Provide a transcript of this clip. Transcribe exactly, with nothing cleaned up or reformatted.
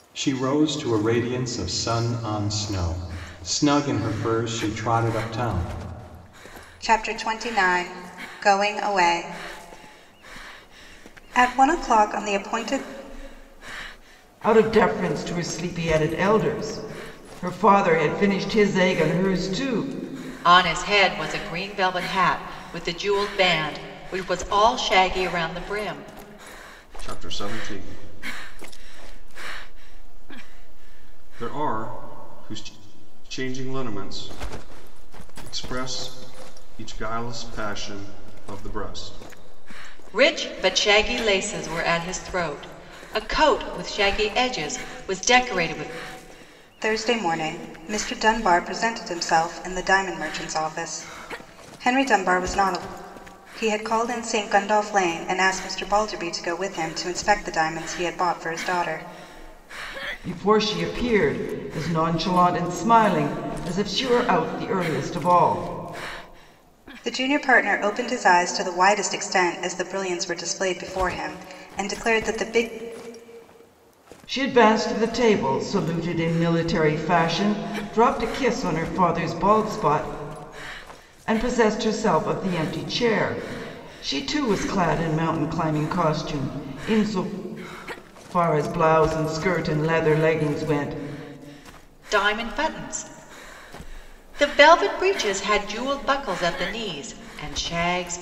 She rose to a radiance of sun on snow. Snug in her furs, she trotted uptown. Chapter twenty-nine. Going Away. At one o'clock on the appointed... Out of deference to her sleepy-headed elders, her father had finished his egg and hers too. On his head was a green velvet hat with the jeweled band, which was all shaggy around the brim. Chapter seventeen. There are, whose changing lineaments express each guileless passion of the breast. Rich but shaggy laces were at his throat. A coat with shaggy edges was decorated with... Thursday morning, Mister Dunbar presented himself in the diamond merchant's office. Henry Dunbar was not a... He had called in Saint Gundolph Lane and asked Mister Balderby to go with him to inspect the diamonds he had bought for his daughter. Before she appeared, as nonchalant and smiling as if she were out the earliest of all. The junior partner opened his eyes to the widest extent as the brilliants were displayed before him, and declared that the big... She advanced to the table, saluted in military fashion, dropped a kiss on her father's bald spot, and possessed herself of the empty chair. She too was clad in mountain-climbing costume, insofar as blouse and skirt and leather leggings went. Diamond buttons. The velvet breeches had jeweled buckles at the knees, and shags